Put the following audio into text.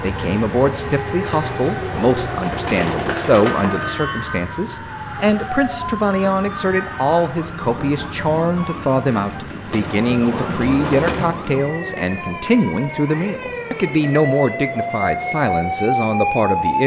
They came aboard stiffly hostile, most understandably so under the circumstances, and Prince Trevannion exerted all his copious charm to thaw them out, beginning with the pre-dinner cocktails and continuing through the meal. There could be no more dignified silences on the part of the